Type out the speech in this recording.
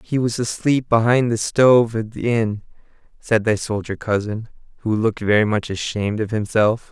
"He was asleep behind the stove at the inn," said thy soldier cousin, who looked very much ashamed of himself.